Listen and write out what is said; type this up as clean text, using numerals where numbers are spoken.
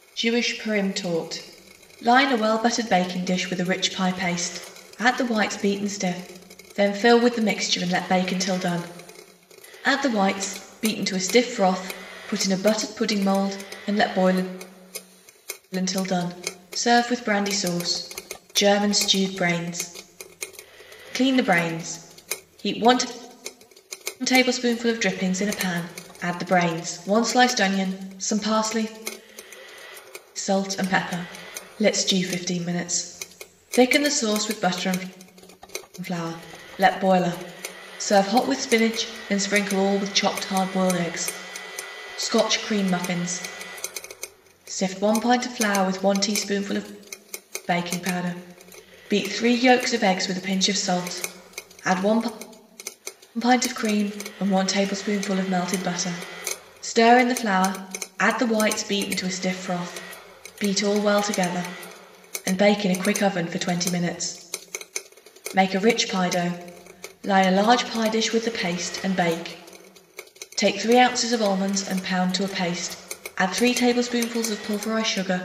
Jewish Purim taught. Line a well-buttered baking dish with a rich pie paste. Add the whites beaten stiff. Then fill with the mixture and let bake until done. Add the whites, beaten to a stiff froth, put in a buttered pudding mould and let boil until done. Serve with brandy sauce. German stewed brains. Clean the brains. Heat 1 tablespoonful of drippings in a pan. Add the brains, 1 sliced onion, some parsley, salt and pepper. Let stew 15 minutes. Thicken the sauce with butter and flour. Let boil up. Serve hot with spinach, then sprinkle all with chopped hard-boiled eggs. Scotch cream muffins. Sift 1 pint of flour with 1 teaspoonful of baking powder. Beat 3 yolks of eggs with a pinch of salt. Add 1 pint of cream and 1 tablespoonful of melted butter. Stir in the flour, add the whites beaten to a stiff froth. Beat all well together and bake in a quick oven for 20 minutes. Make a rich pie dough. Line a large pie dish with the paste and bake. Take 3 ounces of almonds and pound to a paste. Add 3 tablespoonfuls of pulverised sugar